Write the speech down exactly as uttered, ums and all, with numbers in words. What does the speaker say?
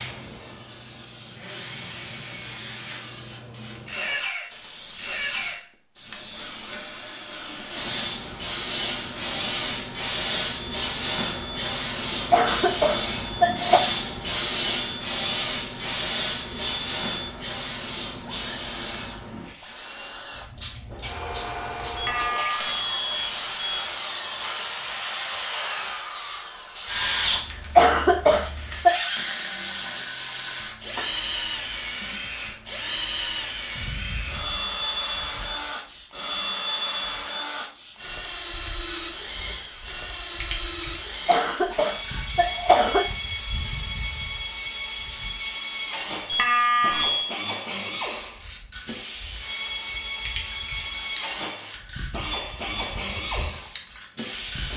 (no speech)